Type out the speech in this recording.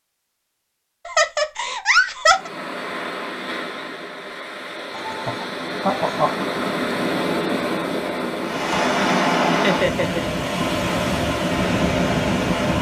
(no speech)